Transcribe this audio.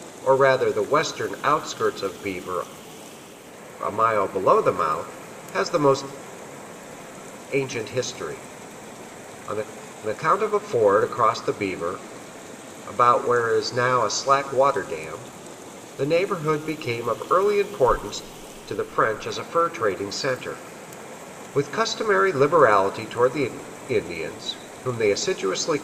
or rather the western outskirts of Beaver, a mile below the mouth, has the most ancient history. On an account of a ford across the Beaver, about where is now a slack water dam, the neighborhood became of early importance to the French as a fur trading center. With customary liberality toward the Indians, whom they assiduously